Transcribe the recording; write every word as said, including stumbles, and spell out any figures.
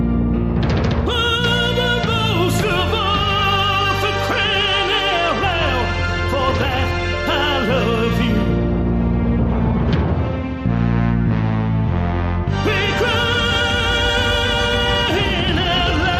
(no speech)